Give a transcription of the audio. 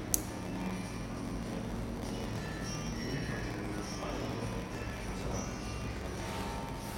(no speech)